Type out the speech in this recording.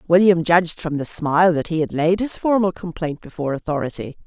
William judged from the smile that he had laid his formal complaint before authority.